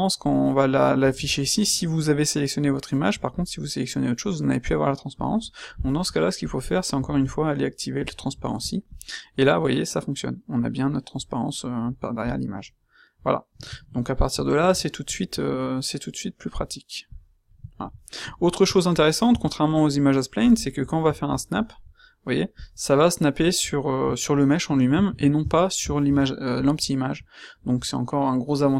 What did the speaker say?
Quand on va l'afficher ici, si vous avez sélectionné votre image, par contre si vous sélectionnez autre chose, vous n'avez plus à avoir la transparence. Donc dans ce cas-là, ce qu'il faut faire, c'est encore une fois aller activer le transparency, et là vous voyez, ça fonctionne, on a bien notre transparence par derrière l'image. Voilà, donc à partir de là, c'est tout de suite plus pratique. Voilà. Autre chose intéressante, contrairement aux images as plane, c'est que quand on va faire un snap, vous voyez, ça va snapper sur le mesh en lui-même, et non pas sur l'image, l'anti-image. Donc c'est encore un gros avantage.